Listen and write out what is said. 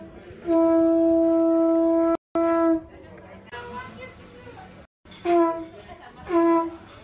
(no speech)